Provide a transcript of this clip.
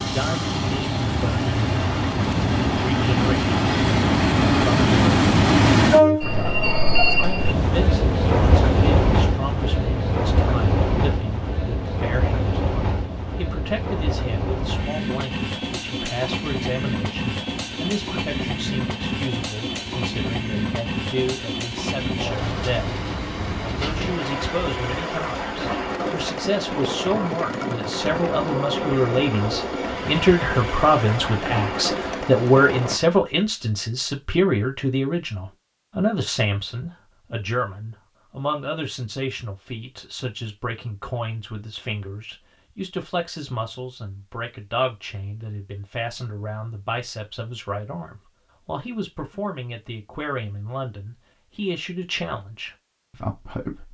Protected his head with a small blanket, which passed for examination, and this protection seemed excusable, considering that he had to do at least 7 shows a day, although she was exposed many times. Her success was so marked that several other muscular ladies entered her province with acts that were in several instances superior to the original. Another Samson, a German, among other sensational feats, such as breaking coins with his fingers, used to flex his muscles and break a dog chain that had been fastened around the biceps of his right arm. While he was performing at the Aquarium in London, he issued a challenge. Up, Hope.